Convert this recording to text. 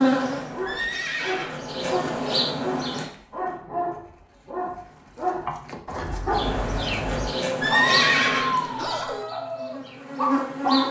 (no speech)